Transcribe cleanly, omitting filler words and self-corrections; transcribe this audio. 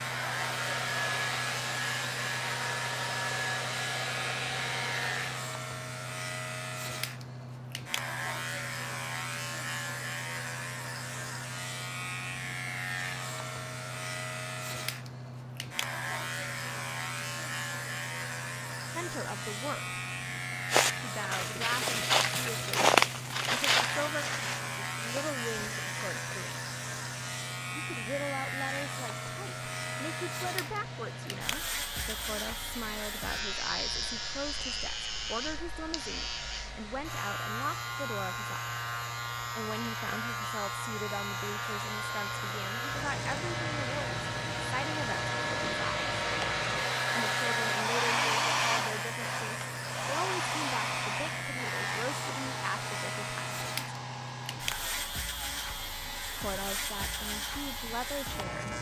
Center of the work. He bowed, laughing fiercely, until the silver little wings toward free. You could whittle out letters like type, make each letter backwards, you know. So Corda smiled about his eyes as he closed his desk, ordered his limousine, and went out and locked the door of his office. And when he found himself seated on the bleachers and the stunts began, he forgot everything in the world, exciting events before his eyes. And the children in later years recalled their different tastes. They always came back to the baked potatoes roasted in the ashes of the pine. Corda sat in a huge leather chair